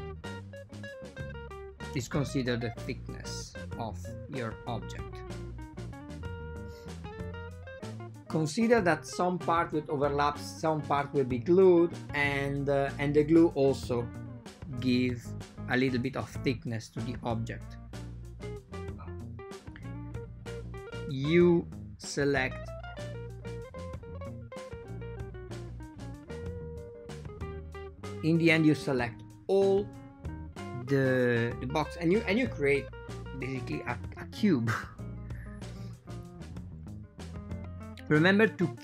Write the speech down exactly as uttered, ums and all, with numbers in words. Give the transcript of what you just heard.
Please consider the thickness of your object. Consider that some part will overlap, some part will be glued, and, uh, and the glue also give a little bit of thickness to the object. You select in the end you select all the, the box and you and you create basically a, a cube. Remember to